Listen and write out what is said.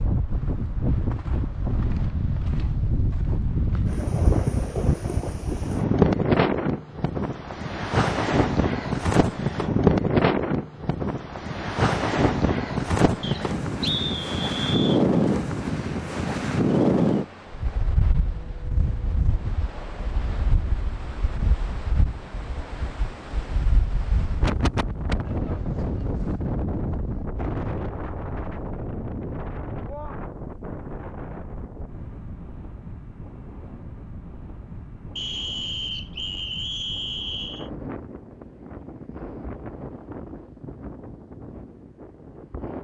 (no speech)